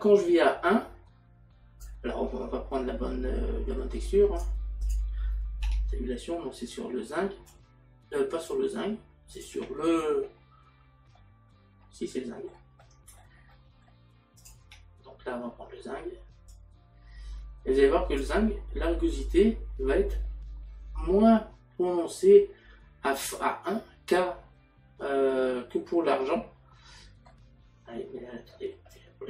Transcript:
quand je vais à 1, alors on va pas prendre la bonne texture, hein. Tabulation, donc c'est sur le zinc, pas sur le zinc, c'est sur le... Si c'est le zinc. Donc là on va prendre le zinc. Et vous allez voir que le zinc, la rugosité va être moins prononcée à 1 que pour l'argent. Allez, attendez,